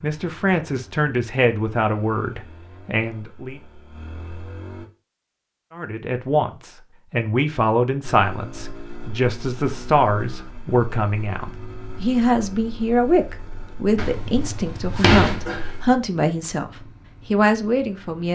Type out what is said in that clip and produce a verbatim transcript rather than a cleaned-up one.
Mister Francis turned his head without a word, and Lee started at once, and we followed in silence, just as the stars were coming out. He has been here a week, with the instinct of a hound, hunting by himself. He was waiting for me